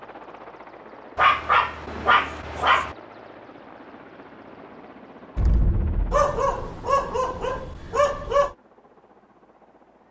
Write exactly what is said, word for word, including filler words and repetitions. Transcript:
(no speech)